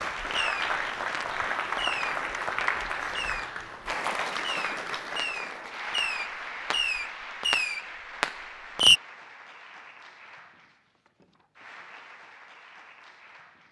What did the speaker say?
(no speech)